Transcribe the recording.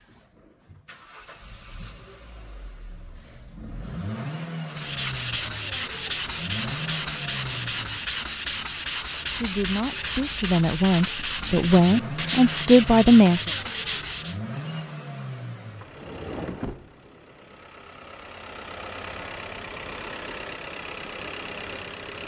She did not speak to them at once, but went and stood by the mantel.